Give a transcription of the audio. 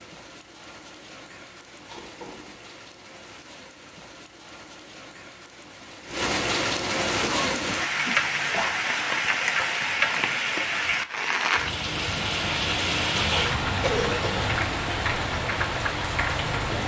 (no speech)